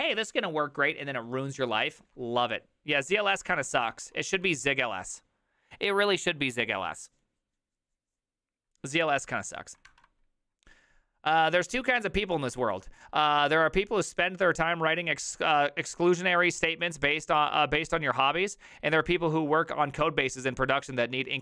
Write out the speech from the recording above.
hey, this is going to work great, and then it ruins your life. Love it. Yeah, ZLS kind of sucks. It should be ZigLS. It really should be ZigLS. ZLS kind of sucks. There's two kinds of people in this world. There are people who spend their time writing exclusionary statements based on your hobbies, and there are people who work on code bases in production that need